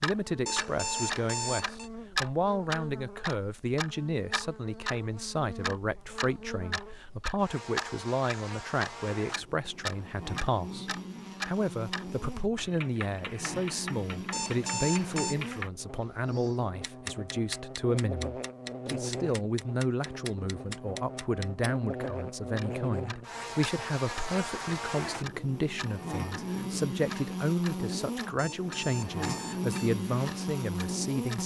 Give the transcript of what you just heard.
Limited Express was going west, and while rounding a curve, the engineer suddenly came in sight of a wrecked freight train, a part of which was lying on the track where the express train had to pass. However, the proportion in the air is so small that its baneful influence upon animal life is reduced to a minimum. Still, with no lateral movement or upward and downward currents of any kind, we should have a perfectly constant condition of things, subjected only to such gradual changes as the advancing and receding